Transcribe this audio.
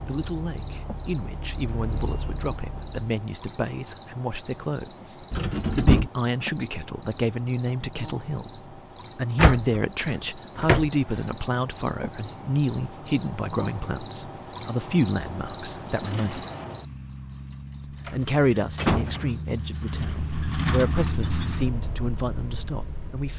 the little lake in which, even when the bullets were dropping, the men used to bathe and wash their clothes. The big iron sugar kettle that gave a new name to Kettle Hill. And here and there a trench, hardly deeper than a ploughed furrow and nearly hidden by growing plants, are the few landmarks that remain. And carried us to the extreme edge of the town, where a precipice seemed to invite them to stop, and we